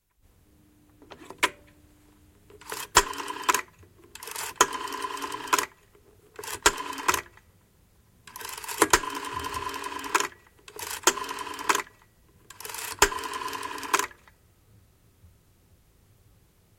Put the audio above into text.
(no speech)